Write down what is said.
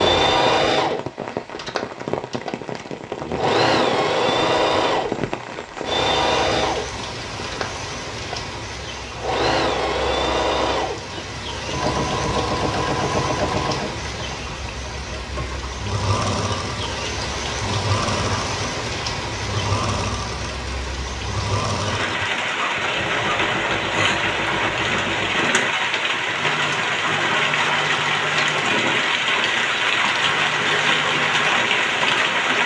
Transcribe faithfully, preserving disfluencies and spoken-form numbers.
(no speech)